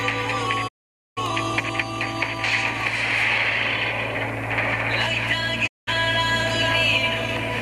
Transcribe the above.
(no speech)